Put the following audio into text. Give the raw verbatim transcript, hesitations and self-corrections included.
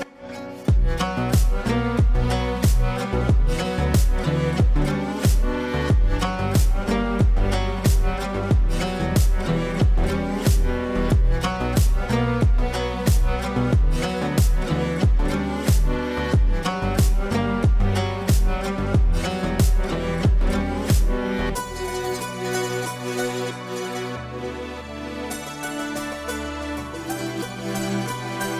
(no speech)